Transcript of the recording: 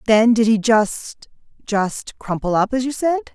Then did he just crumple up, as you said?